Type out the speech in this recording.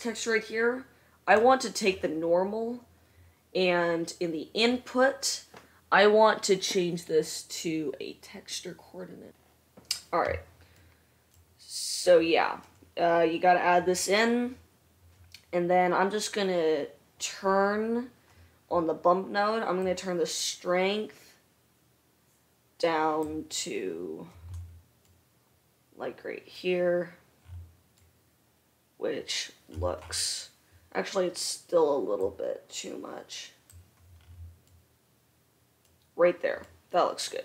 texture right here, I want to take the normal, and in the input, I want to change this to a texture coordinate. Alright, so yeah, you gotta add this in, and then I'm just gonna turn on the bump node, I'm gonna turn the strength down to like right here, which looks, actually it's still a little bit too much. Right there, that looks good.